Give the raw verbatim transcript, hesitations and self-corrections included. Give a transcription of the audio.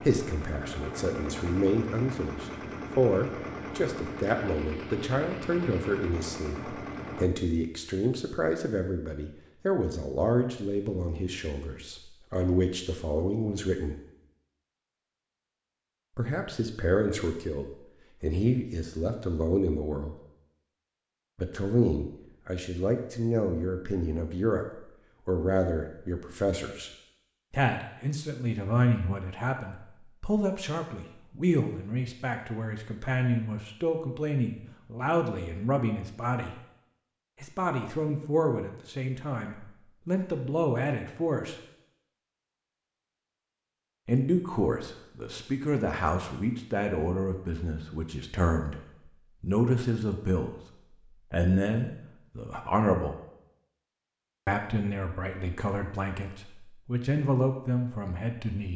His compassionate sentence remained unfinished, for, just at that moment, the child turned over in his sleep, and to the extreme surprise of everybody, there was a large label on his shoulders, on which the following was written: "Perhaps his parents were killed, and he is left alone in the world. But, Toline, I should like to know your opinion of Europe, or rather your professor's." Tad, instantly divining what had happened, pulled up sharply, wheeled, and raced back to where his companion was still complaining loudly and rubbing his body. His body, thrown forward at the same time, lent the blow added force. In due course, the Speaker of the House reached that order of business which is termed notices of bills, and then the Honorable, wrapped in their brightly colored blankets, which enveloped them from head to knee,